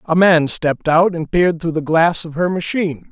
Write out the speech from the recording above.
A man stepped out and peered through the glass of her machine.